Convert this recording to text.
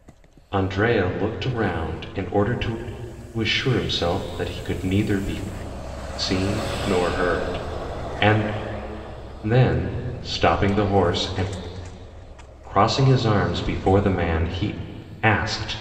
Andrea looked around in order to assure himself that he could neither be seen nor heard, and then, stopping the horse and crossing his arms before the man, he asked